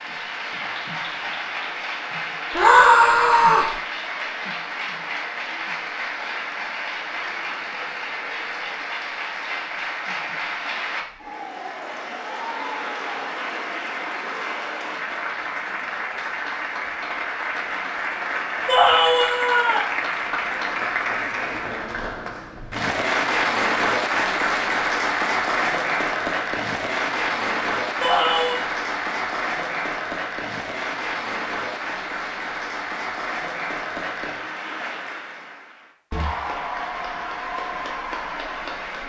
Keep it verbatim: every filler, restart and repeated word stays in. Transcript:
Ah!